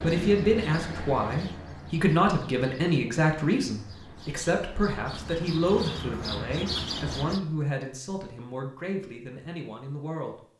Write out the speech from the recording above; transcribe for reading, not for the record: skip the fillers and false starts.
But if he had been asked why, he could not have given any exact reason, except perhaps that he loathed the valet as one who had insulted him more gravely than anyone in the world.